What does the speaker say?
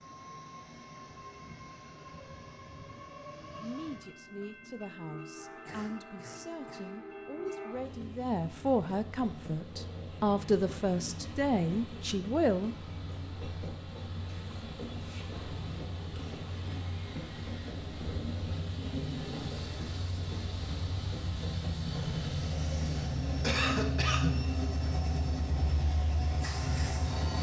Immediately to the house, and be certain all's ready there for her comfort. After the first day, she will